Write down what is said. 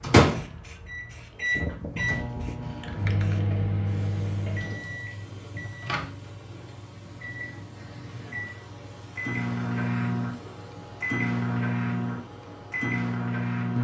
(no speech)